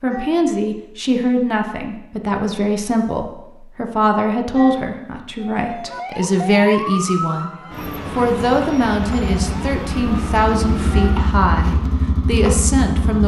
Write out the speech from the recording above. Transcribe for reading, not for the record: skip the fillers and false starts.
From Pansy, she heard nothing, but that was very simple. Her father had told her not to write. Is a very easy one. For though the mountain is 13,000 feet high, the ascent from the